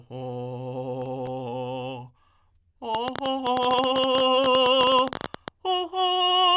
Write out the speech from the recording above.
(no speech)